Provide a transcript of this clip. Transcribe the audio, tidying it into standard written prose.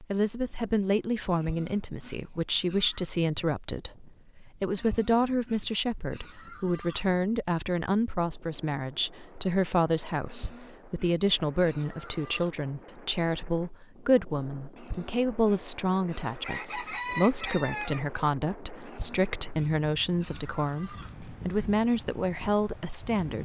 Elizabeth had been lately forming an intimacy which she wished to see interrupted. It was with a daughter of Mr. Shepherd, who had returned after an unprosperous marriage to her father's house, with the additional burden of 2 children, charitable, good woman, and capable of strong attachments, most correct in her conduct, strict in her notions of decorum, and with manners that were held a standard